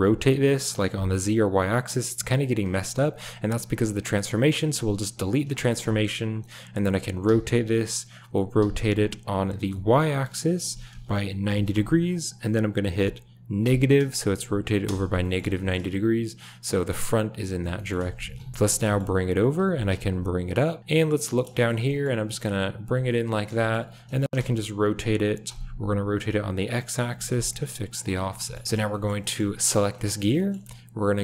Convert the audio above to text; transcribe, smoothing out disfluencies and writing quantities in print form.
rotate this like on the Z or Y axis, it's kind of getting messed up, and that's because of the transformation. So we'll just delete the transformation, and then I can rotate this. We'll rotate it on the Y axis by 90 degrees, and then I'm going to hit negative, so it's rotated over by negative 90 degrees, so the front is in that direction. So let's now bring it over, and I can bring it up, and let's look down here, and I'm just gonna bring it in like that, and then I can just rotate it. We're going to rotate it on the X-axis to fix the offset. So now we're going to select this gear. We're going